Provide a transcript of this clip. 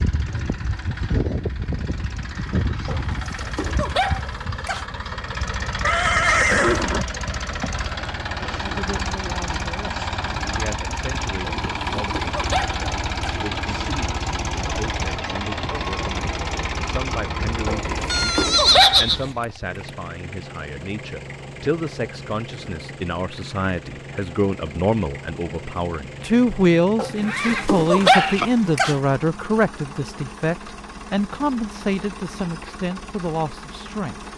and some by satisfying his higher nature, till the sex consciousness in our society has grown abnormal and overpowering. 2 wheels and 2 pulleys at the end of the rudder corrected this defect and compensated to some extent for the loss of strength.